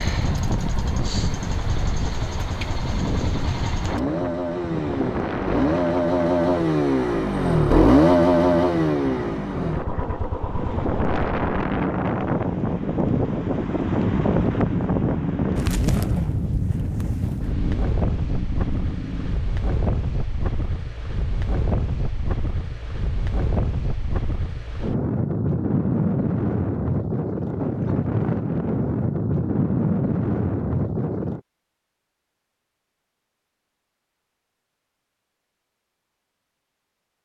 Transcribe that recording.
(no speech)